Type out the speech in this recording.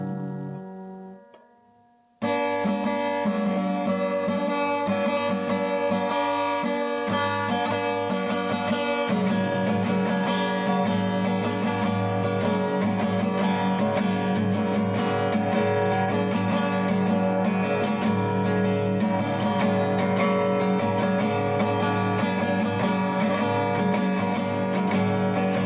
(no speech)